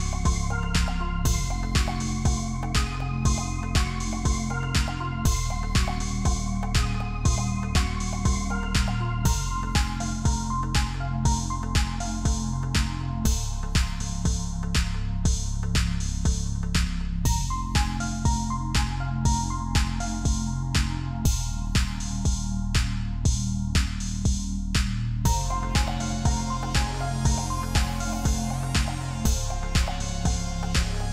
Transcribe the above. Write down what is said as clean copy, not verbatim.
(no speech)